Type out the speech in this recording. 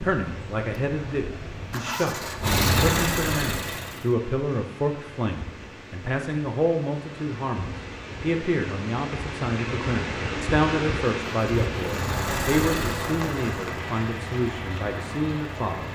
Turning like a headed deer, he shot, looking for the man, through a pillar of forked flame, and passing the whole multitude harmless, he appeared on the opposite side of the clearing. Astounded at first by the uproar, Hayward was soon enabled to find its solution by seeing the cloud